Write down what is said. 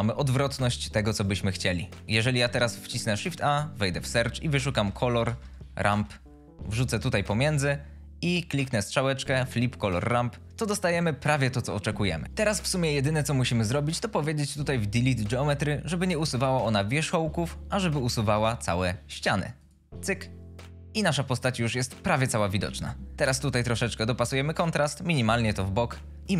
Mamy odwrotność tego, co byśmy chcieli. Jeżeli ja teraz wcisnę Shift A, wejdę w Search i wyszukam kolor ramp, wrzucę tutaj pomiędzy i kliknę strzałeczkę Flip Color Ramp, to dostajemy prawie to, co oczekujemy. Teraz w sumie jedyne, co musimy zrobić, to powiedzieć tutaj w Delete Geometry, żeby nie usuwała ona wierzchołków, a żeby usuwała całe ściany. Cyk. I nasza postać już jest prawie cała widoczna. Teraz tutaj troszeczkę dopasujemy kontrast, minimalnie to w bok i